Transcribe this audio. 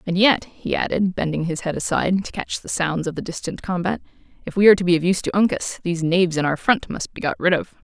And yet, he added, bending his head aside to catch the sounds of the distant combat, if we are to be of use to Uncas, these knaves in our front must be got rid of.